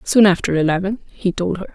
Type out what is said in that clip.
Soon after 11, he told her.